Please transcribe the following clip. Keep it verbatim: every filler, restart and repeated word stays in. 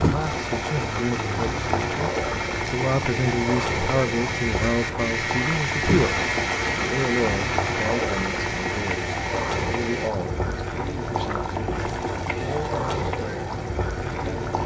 Last section of community registration. The law preventing use of power grid to allow power heating and computer. In Illinois, all grids and grids, nearly all, is fifty percent energy. All are required to have